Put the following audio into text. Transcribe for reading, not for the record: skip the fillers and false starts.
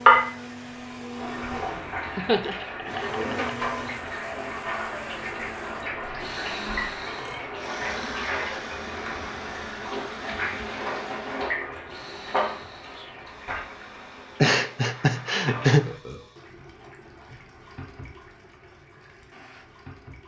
(no speech)